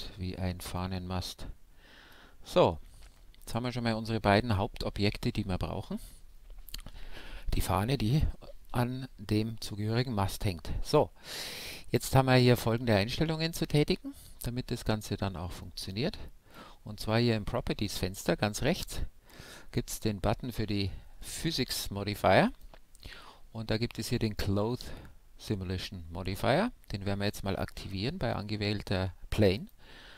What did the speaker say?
wie ein Fahnenmast. So, jetzt haben wir schon mal unsere beiden Hauptobjekte, die wir brauchen. Die Fahne, die an dem zugehörigen Mast hängt. So, jetzt haben wir hier folgende Einstellungen zu tätigen, damit das Ganze dann auch funktioniert. Und zwar hier im Properties-Fenster ganz rechts gibt es den Button für die Physics Modifier. Und da gibt es hier den Cloth Simulation Modifier. Den werden wir jetzt mal aktivieren bei angewählter Plane.